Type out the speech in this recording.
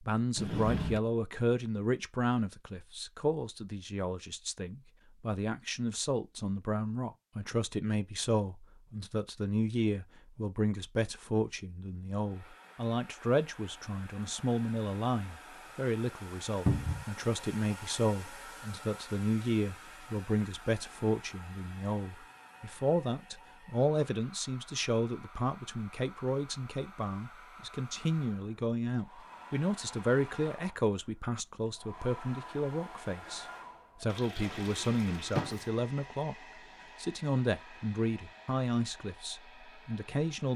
Bands of bright yellow occurred in the rich brown of the cliffs, caused, the geologists think, by the action of salts on the brown rock. I trust it may be so, and that the new year will bring us better fortune than the old. A light dredge was tried on a small Manila line. Very little result. I trust it may be so, and that the new year will bring us better fortune than the old. Before that, all evidence seems to show that the part between Cape Royds and Cape Barne is continually going out. We noticed a very clear echo as we passed close to a perpendicular rock face. Several people were sunning themselves at 11 o'clock, sitting on deck and reading. High ice cliffs, and occasional